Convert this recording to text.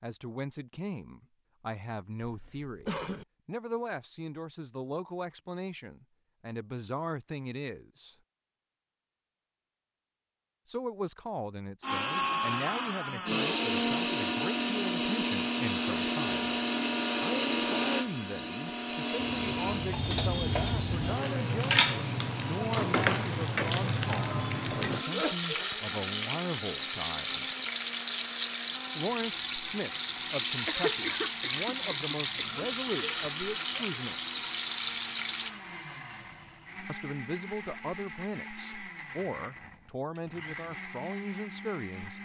As to whence it came, I have no theory. Nevertheless, he endorses the local explanation, and a bizarre thing it is. So it was called in its day, and now we have an occurrence that has attracted a great deal of attention in its own time. I am inclined, then, to think that the objects that fell at last were neither jellyfish nor masses of frog spawn, but something of a larval kind. Lawrence Smith of Kentucky, one of the most resolute of the exclusionists, must have been visible to other planets, or tormented with our crawlings and scurryings,